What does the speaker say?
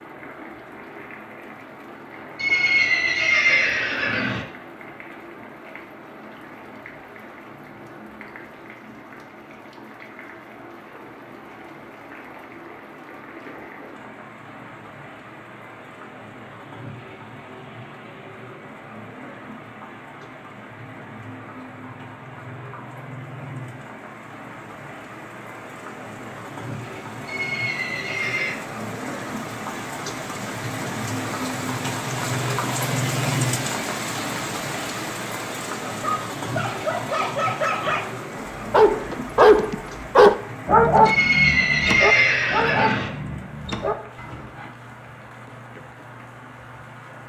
(no speech)